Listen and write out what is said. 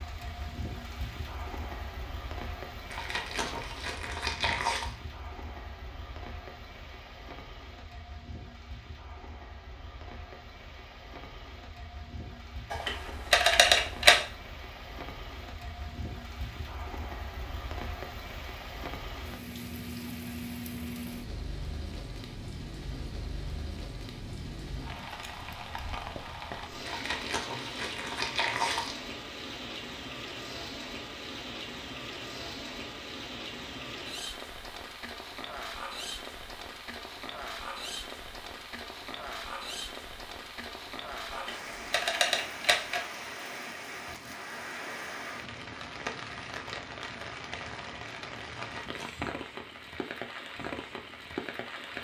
(no speech)